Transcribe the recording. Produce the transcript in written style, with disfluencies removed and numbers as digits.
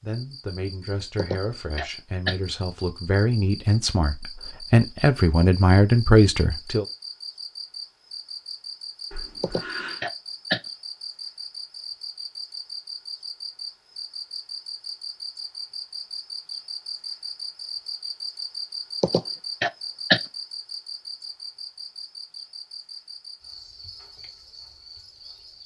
Then the maiden dressed her hair afresh, and made herself look very neat and smart, and everyone admired and praised her, till